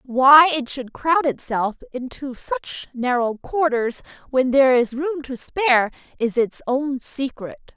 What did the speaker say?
why it should crowd itself into such narrow quarters when there is room to spare is its own secret.